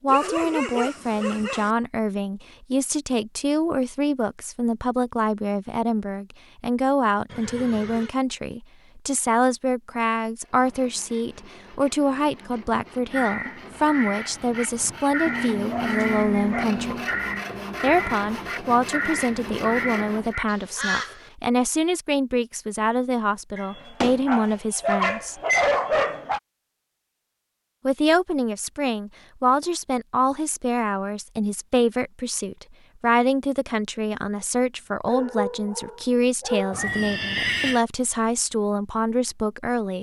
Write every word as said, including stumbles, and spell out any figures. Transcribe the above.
Walter and a boyfriend named John Irving used to take two or three books from the Public Library of Edinburgh and go out into the neighboring country, to Salisbury Crags, Arthur's Seat, or to a height called Blackford Hill, from which there was a splendid view of the lowland country. Thereupon, Walter presented the old woman with a pound of snuff, and as soon as Green Breeks was out of the hospital, made him one of his friends. With the opening of spring, Walter spent all his spare hours in his favorite pursuit, riding through the country on a search for old legends or curious tales of the neighborhood. He left his high stool and ponderous book early,